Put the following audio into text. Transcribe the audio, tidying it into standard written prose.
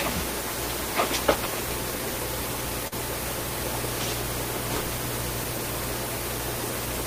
(no speech)